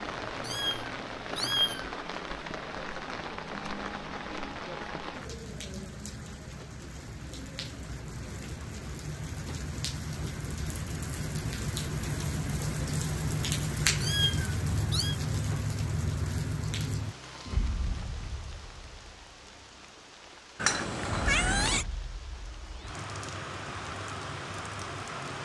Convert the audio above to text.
(no speech)